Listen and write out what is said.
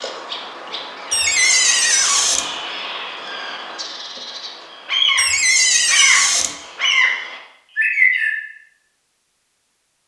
(no speech)